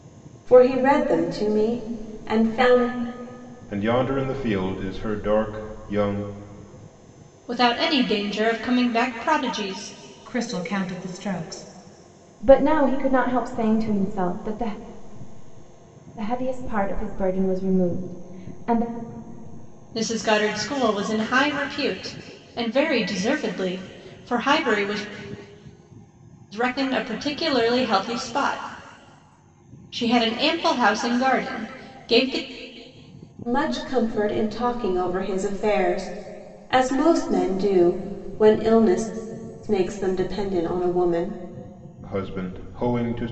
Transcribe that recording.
For he read them to me, and found... And yonder in the field is her dark, young... Without any danger of coming back prodigies. Crystal counted the strokes. But now he could not help saying to himself that the heaviest part of his burden was removed, and that Mrs. Goddard's school was in high repute, and very deservedly, for Highbury was reckoned a particularly healthy spot. She had an ample house and garden, gave the much comfort in talking over his affairs, as most men do when illness makes them dependent on a woman. Husband, hoeing to